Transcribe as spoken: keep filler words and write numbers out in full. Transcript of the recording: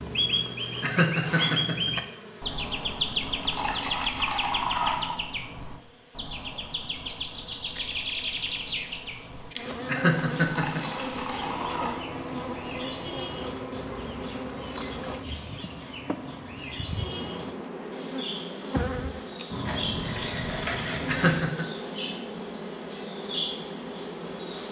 (no speech)